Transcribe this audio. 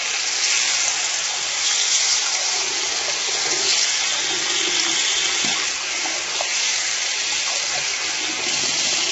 (no speech)